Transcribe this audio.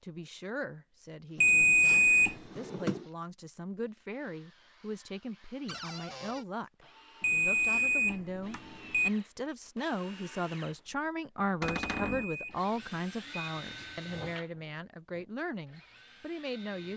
"To be sure," said he to himself, "this place belongs to some good fairy, who has taken pity on my ill luck." He looked out of the window, and instead of snow he saw the most charming arbours covered with all kinds of flowers. The King had married a man of great learning, but he made no use